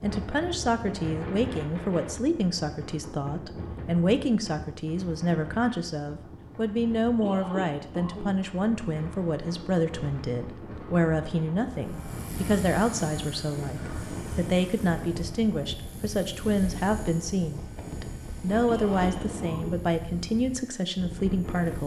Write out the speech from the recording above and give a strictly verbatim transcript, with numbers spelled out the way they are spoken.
and to punish Socrates waking for what sleeping Socrates thought, and waking Socrates was never conscious of, would be no more of right than to punish one twin for what his brother twin did, whereof he knew nothing, because their outsides were so like, that they could not be distinguished, for such twins have been seen, no otherwise the same but by a continued succession of fleeting particles,